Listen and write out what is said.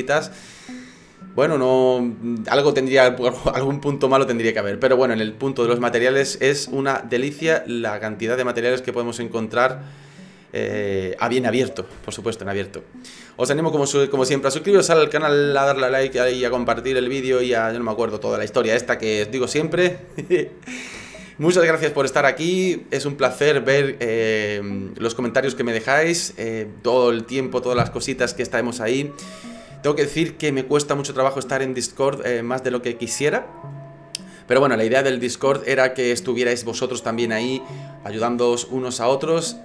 Bueno, no, algo tendría, algún punto malo tendría que haber. Pero bueno, en el punto de los materiales es una delicia la cantidad de materiales que podemos encontrar bien abierto, por supuesto, en abierto. Os animo como siempre a suscribiros al canal, a darle a like y a compartir el vídeo y a, yo no me acuerdo toda la historia esta que os digo siempre. Muchas gracias por estar aquí, es un placer ver los comentarios que me dejáis, todo el tiempo, todas las cositas que estamos ahí. Tengo que decir que me cuesta mucho trabajo estar en Discord, más de lo que quisiera. Pero bueno, la idea del Discord era que estuvierais vosotros también ahí, ayudándoos unos a otros.